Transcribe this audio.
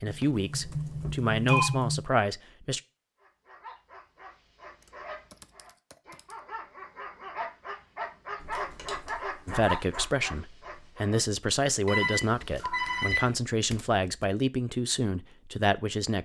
in a few weeks, to my no small surprise, Mr. emphatic expression, and this is precisely what it does not get when concentration flags by leaping too soon to that which is next.